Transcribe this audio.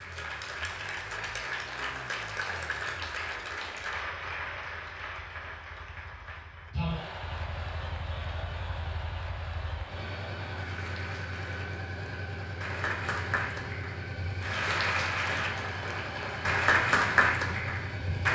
(no speech)